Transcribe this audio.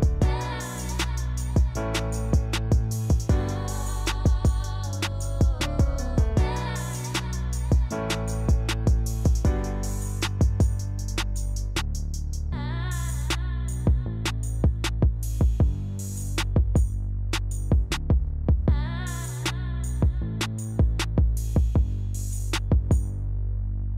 (no speech)